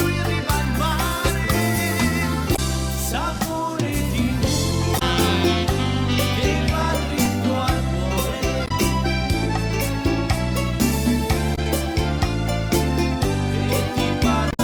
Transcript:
(no speech)